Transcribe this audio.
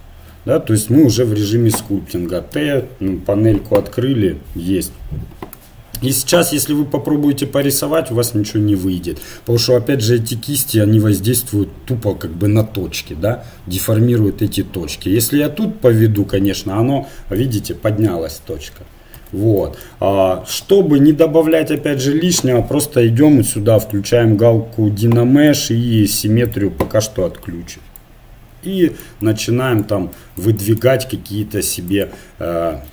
Да, то есть мы уже в режиме скульптинга. Панельку открыли, есть. И сейчас, если вы попробуете порисовать, у вас ничего не выйдет. Потому что, опять же, эти кисти, они воздействуют тупо как бы на точки, да, деформируют эти точки. Если я тут поведу, конечно, оно, видите, поднялась точка. Вот. Чтобы не добавлять, опять же, лишнего, просто идем сюда, включаем галку Dynamesh и симметрию пока что отключим. И начинаем там выдвигать какие-то себе